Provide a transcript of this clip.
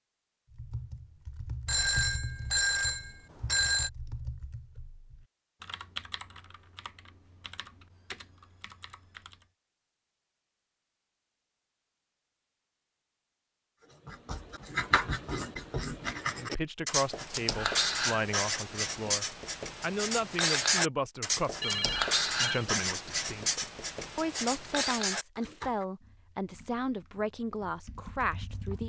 Pitched across the table, sliding off onto the floor. I know nothing of filibuster customs. The gentleman was distinct. The boys lost their balance and fell, and the sound of breaking glass crashed through the